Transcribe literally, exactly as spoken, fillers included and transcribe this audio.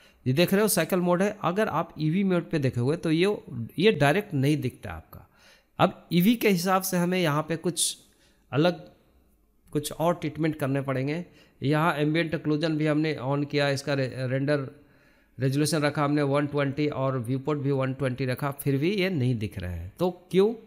ये देख रहे हो साइकिल मोड है। अगर आप ईवी मोड पे देखोगे तो ये ये डायरेक्ट नहीं दिखता आपका। अब ईवी के हिसाब से हमें यहाँ पे कुछ अलग कुछ और ट्रीटमेंट करने पड़ेंगे। यहाँ एम्बिएंट ओक्लूजन भी हमने ऑन किया, इसका रे, रेंडर रेजोल्यूशन रखा हमने वन ट्वेंटी और व्यू पोर्ट भी वन ट्वेंटी रखा, फिर भी ये नहीं दिख रहे हैं। तो क्यों?